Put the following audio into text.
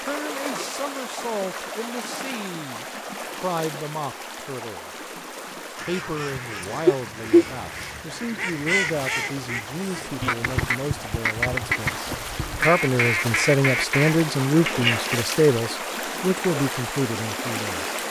turn a somersault in the sea," cried the Mock Turtle, capering wildly about. There seems to be little doubt that these ingenious people will make the most of their allotted space. The carpenter has been setting up standards and roof beams for the stables, which will be completed in a few days.